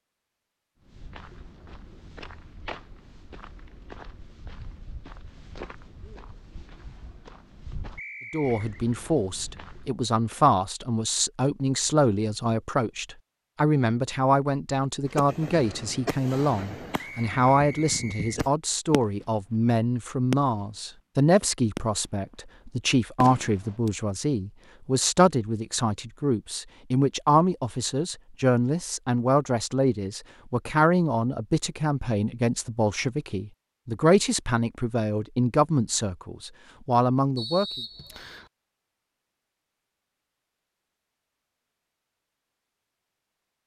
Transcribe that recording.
The door had been forced. It was unfast and was opening slowly as I approached. I remembered how I went down to the garden gate as he came along, and how I had listened to his odd story of men from Mars. The Nevsky Prospect, the chief artery of the bourgeoisie, was studded with excited groups, in which army officers, journalists and well-dressed ladies were carrying on a bitter campaign against the Bolsheviki. The greatest panic prevailed in government circles, while among the working...